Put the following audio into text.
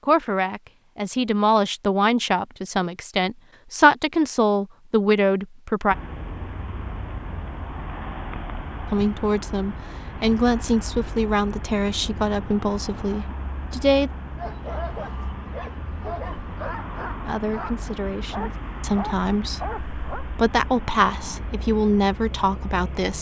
Courfeyrac, as he demolished the wine shop to some extent, sought to console the widowed proprietor. Coming towards them, and glancing swiftly round the terrace, she got up impulsively. Today, other considerations sometimes, but that will pass if you will never talk about this.